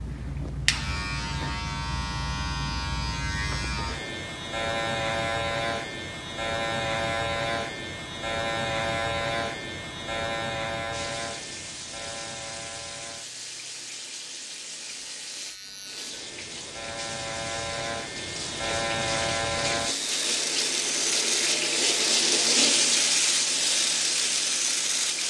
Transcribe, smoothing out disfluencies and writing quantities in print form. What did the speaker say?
(no speech)